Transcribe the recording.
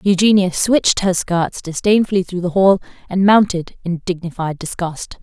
Eugenia switched her skirts disdainfully through the hall and mounted in dignified disgust.